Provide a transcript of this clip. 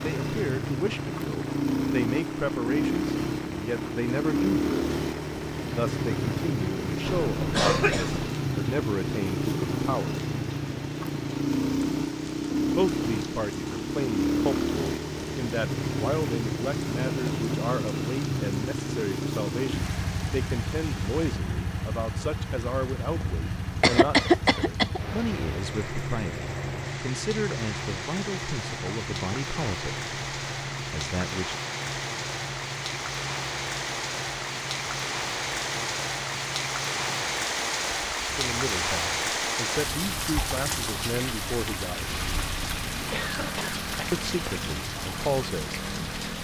They appear to wish to kill. They make preparations, yet they never do kill. Thus they continue to show ungodliness, but never attain to its power. Both of these parties are plainly culpable, in that while they neglect matters which are of weight and necessary for salvation, they contend noisily about such as are without weight and not necessary. Money is, with propriety, considered as the vital principle of the body politic, as that which in the middle path, and set these two classes of men before his eyes. But secretly, and Paul says,